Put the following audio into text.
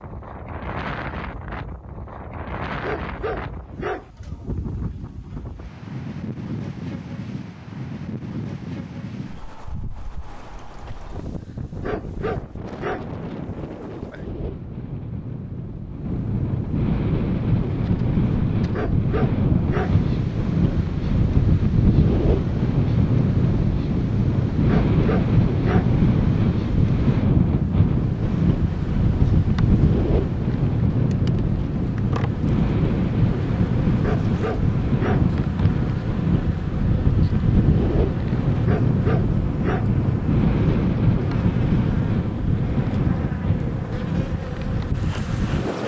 (no speech)